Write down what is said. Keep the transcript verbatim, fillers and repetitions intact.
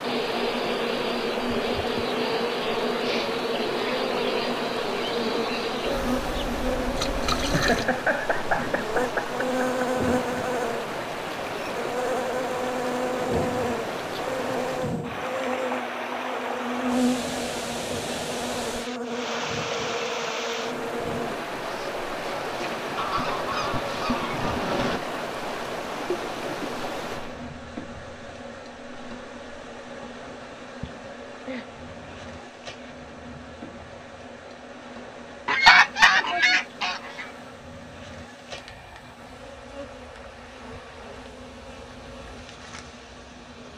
(no speech)